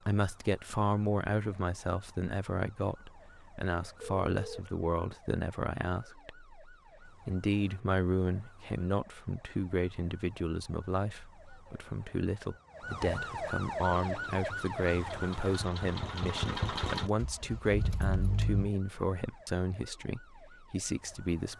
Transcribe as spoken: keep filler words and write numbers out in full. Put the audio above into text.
I must get far more out of myself than ever I got, and ask far less of the world than ever I asked. Indeed, my ruin came not from too great individualism of life, but from too little. The dead have come armed out of the grave to impose on him a mission at once too great and too mean for him. His own history, he seeks to be the